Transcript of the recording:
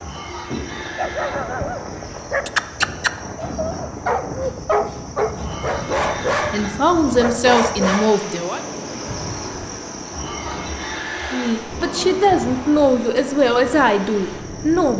and found themselves in a moved direction. But she doesn't know you as well as I do. No